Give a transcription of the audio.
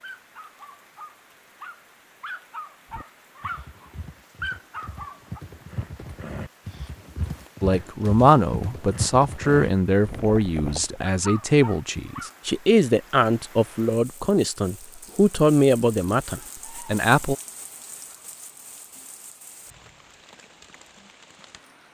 Like Romano, but softer and therefore used as a table cheese. She is the aunt of Lord Coniston, who told me about the matter. An apple.